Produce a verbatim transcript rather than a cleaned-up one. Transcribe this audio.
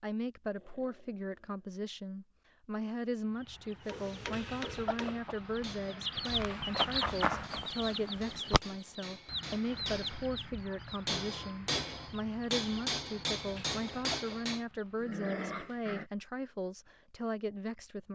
I make but a poor figure at composition. My head is much too fickle. My thoughts are running after birds' eggs, play, and trifles, till I get vexed with myself. I make but a poor figure at composition. My head is much too fickle. My thoughts are running after birds' eggs, play, and trifles, till I get vexed with